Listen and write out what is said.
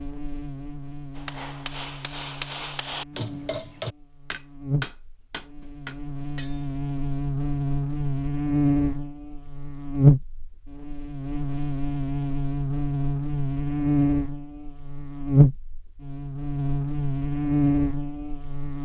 (no speech)